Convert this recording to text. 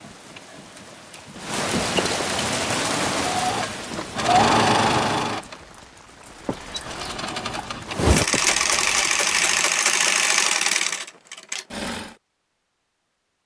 (no speech)